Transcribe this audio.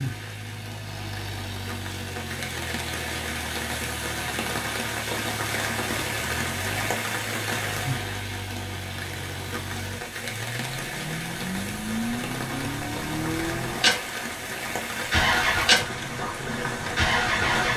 (no speech)